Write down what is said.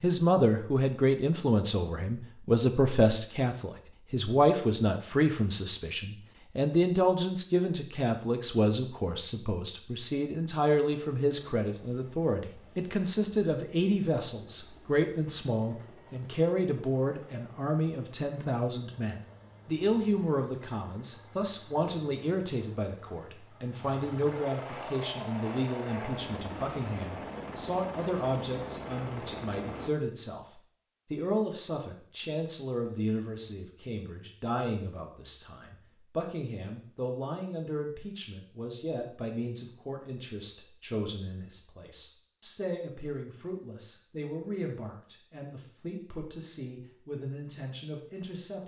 His mother, who had great influence over him, was a professed Catholic. His wife was not free from suspicion, and the indulgence given to Catholics was, of course, supposed to proceed entirely from his credit and authority. It consisted of 80 vessels, great and small, and carried aboard an army of 10,000 men. The ill humor of the Commons, thus wantonly irritated by the court, and finding no gratification in the legal impeachment of Buckingham, sought other objects on which it might exert itself. The Earl of Suffolk, Chancellor of the University of Cambridge, dying about this time, Buckingham, though lying under impeachment, was yet, by means of court interest, chosen in his place. Stay appearing fruitless, they were re-embarked, and the fleet put to sea with an intention of intercepting